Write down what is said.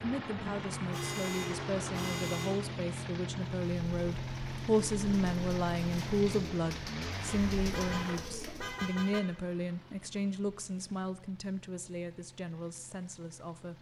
Amid the powder smoke slowly dispersing over the whole space through which Napoleon rode, horses and men were lying in pools of blood, singly or in heaps. Standing near Napoleon, exchanged looks and smiled contemptuously at this general's senseless offer.